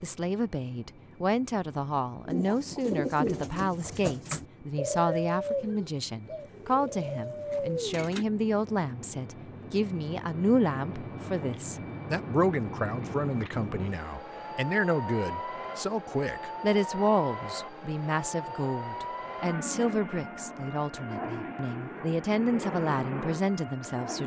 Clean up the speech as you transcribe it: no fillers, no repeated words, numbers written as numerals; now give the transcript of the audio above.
The slave obeyed, went out of the hall, and no sooner got to the palace gates than he saw the African magician, called to him, and showing him the old lamp, said, "Give me a new lamp for this." "That Brogan crowd's running the company now, and they're no good. Sell quick." "Let its walls be massive gold, and silver bricks laid alternately." The attendants of Aladdin presented themselves to